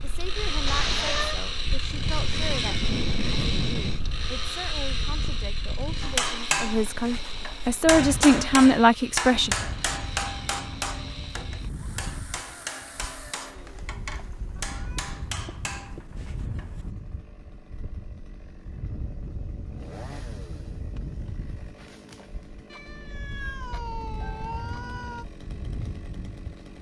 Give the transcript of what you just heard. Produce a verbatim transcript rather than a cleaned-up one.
The Savior had not said so, but she felt sure that he would certainly contradict the old traditions of his country. Esther a distinct Hamlet-like expression.